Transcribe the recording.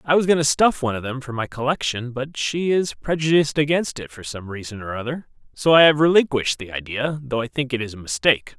I was going to stuff one of them for my collection, but she is prejudiced against it for some reason or other. So I have relinquished the idea, though I think it is a mistake.